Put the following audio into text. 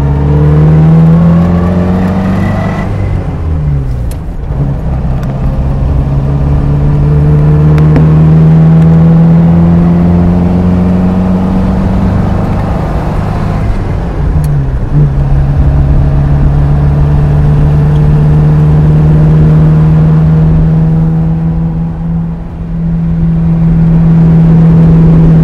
(no speech)